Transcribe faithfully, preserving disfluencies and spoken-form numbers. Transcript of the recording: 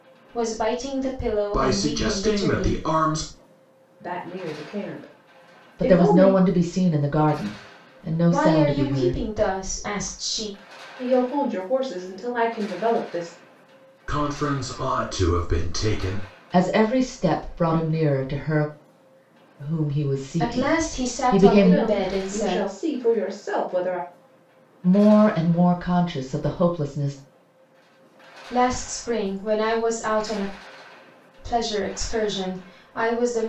was biting the pillow by suggesting that the arms that near the camp. But there was no one to be seen in the garden, and no sound to be heard. Why are you weeping thus? Asked she. You'll hold your horses until I can develop this. Conference ought to have been taken. As every step brought him nearer to her whom he was seeking. At last he sat he up in bed and said, "You shall see for yourself whether I..." More and more conscious of the hopelessness. Last spring, when I was out on a pleasure excursion, I was the